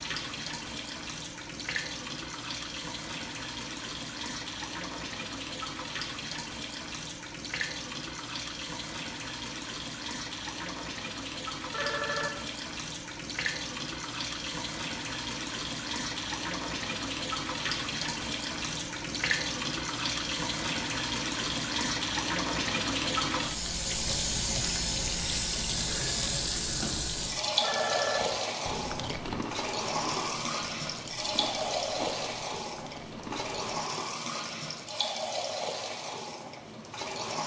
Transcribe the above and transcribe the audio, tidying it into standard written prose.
(no speech)